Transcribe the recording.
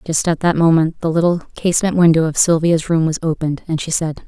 Just at that moment, the little casement window of Sylvia's room was opened, and she said,